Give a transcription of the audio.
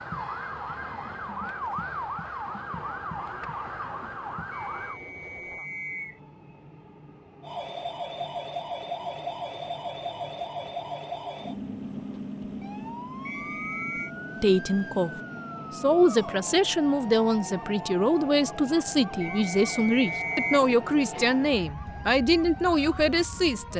Taking off. So the procession moved along the pretty roadways to the city with the sunrise. I didn't know your Christian name. I didn't know you had a sister.